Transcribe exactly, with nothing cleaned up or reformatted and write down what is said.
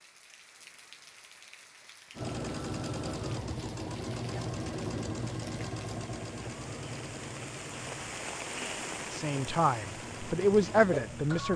Same time, but it was evident that Mister